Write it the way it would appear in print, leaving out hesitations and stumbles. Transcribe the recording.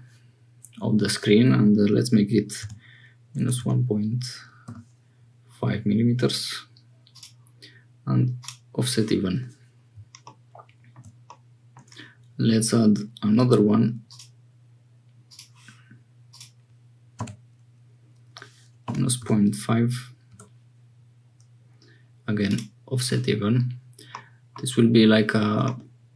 of the screen, and let's make it minus 1.5 millimeters and offset even. Let's add another one, minus 0.5, again offset even. This will be like a